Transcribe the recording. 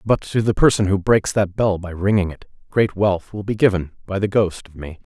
But to the person who breaks that bell by ringing it, great wealth will be given by the ghost of me.